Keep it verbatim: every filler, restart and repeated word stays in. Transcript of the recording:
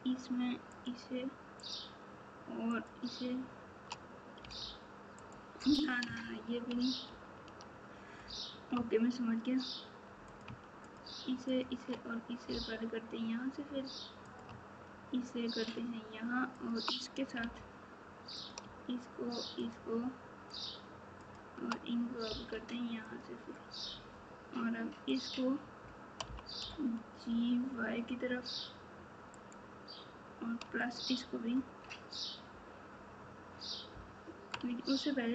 इसमें इसे और इसे ना ना ये भी नहीं। ओके मैं समझ गया। इसे इसे और इसे पहले करते हैं यहाँ से, फिर इसे करते हैं यहाँ और इसके साथ इसको इसको और इनको अब करते हैं यहाँ से फिर। और अब इसको जी वाई की तरफ और प्लस इसको भी। उससे पहले